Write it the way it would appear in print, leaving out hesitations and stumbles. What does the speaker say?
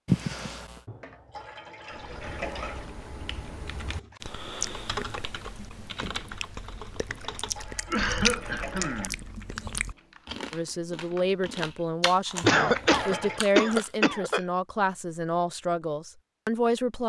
Services of the Labor Temple in Washington was declaring his interest in all classes and all struggles. Envoys replied.